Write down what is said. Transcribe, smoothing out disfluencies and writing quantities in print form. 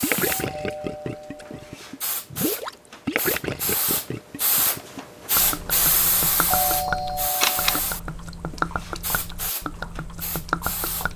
(no speech)